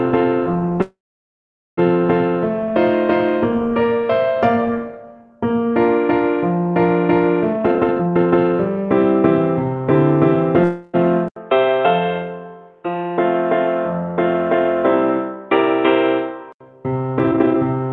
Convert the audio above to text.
(no speech)